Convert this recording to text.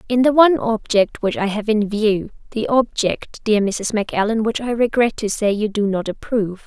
In the one object which I have in view, the object, dear Mrs. Macallan, which I regret to say you do not approve,